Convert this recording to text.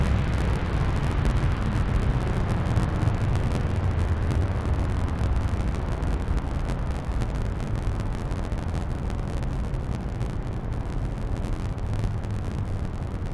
(no speech)